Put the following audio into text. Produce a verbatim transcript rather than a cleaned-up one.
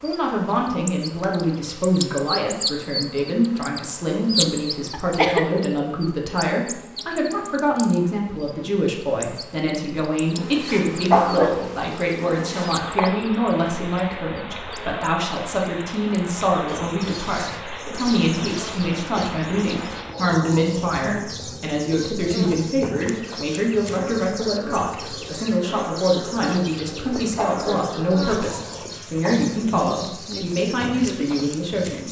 "Not a vaunting and bloodily disposed Goliath," returned David, trying to sling from beneath his parti-coloured and uncouth attire. "I have not forgotten the example of the Jewish boy." Then answered Gawain, "It grieveth me but little. Thy great words shall not fear me, nor lessen my courage. But thou shalt suffer teen and sorrows while we depart. But tell me in haste, who may staunch my bleeding." "Harmed amid fire. And as you have hitherto been favoured, Major, you have left your rifle at a cock. A single shot before the time will be just twenty scalps lost to no purpose. Swinger, you can follow. We may find use for you in the showing."